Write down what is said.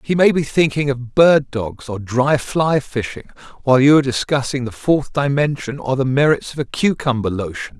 He may be thinking of bird dogs or dry fly fishing while you are discussing the fourth dimension or the merits of a cucumber lotion.